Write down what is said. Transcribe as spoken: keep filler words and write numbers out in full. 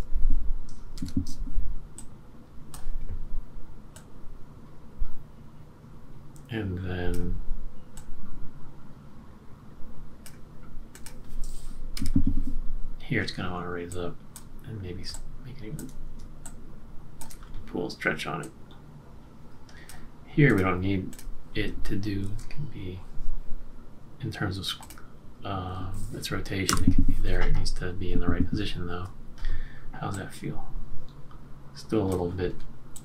And then here it's going to want to raise up and maybe make it even pull stretch on it. Here we don't need it to do, it can be in terms of um, its rotation, it can be there. It needs to be in the right position though. How's that feel? Still a little bit